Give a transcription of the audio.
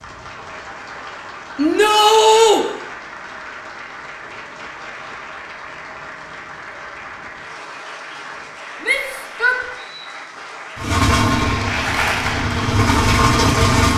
No!